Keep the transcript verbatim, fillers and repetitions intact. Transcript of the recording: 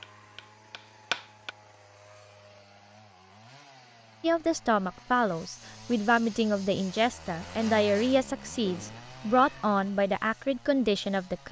Of the stomach follows, with vomiting of the ingesta, and diarrhea succeeds, brought on by the acrid condition of the